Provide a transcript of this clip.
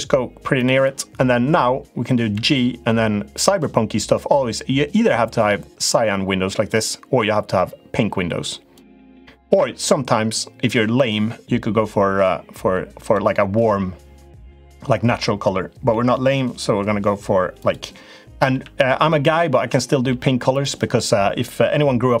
Just go pretty near it. And then now we can do G and then cyberpunky stuff. Always, you either have to have cyan windows like this, or you have to have pink windows. Or sometimes, if you're lame, you could go for like a warm, like natural color. But we're not lame, so we're gonna go for like. And I'm a guy, but I can still do pink colors because if anyone grew up